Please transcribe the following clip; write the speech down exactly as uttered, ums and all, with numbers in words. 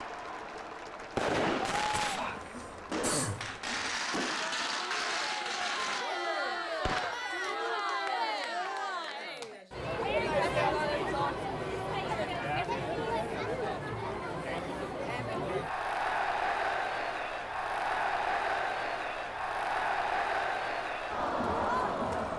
(no speech)